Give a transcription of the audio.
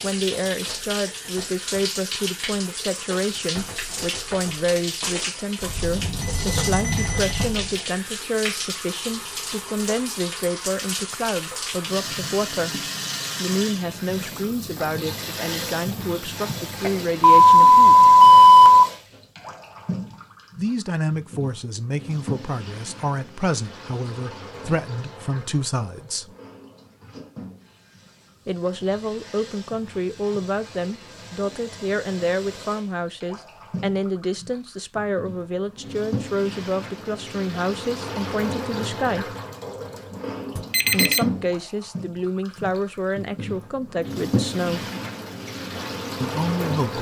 When the air is charged with this vapor to the point of saturation, which point varies with the temperature, a slight depression of the temperature is sufficient to condense this vapor into clouds or drops of water. The moon has no screens about it of any kind to obstruct the free radiation of heat. These dynamic forces making for progress are at present, however, threatened from two sides. It was level, open country all about them, dotted here and there with farmhouses, and in the distance the spire of a village church rose above the clustering houses and pointed to the sky. In some cases, the blooming flowers were in actual contact with the snow. The only hope